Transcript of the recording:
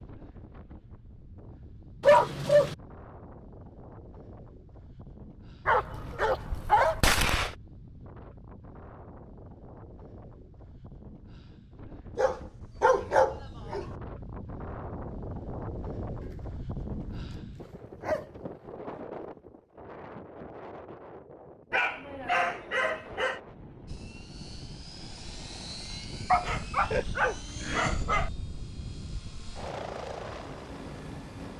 (no speech)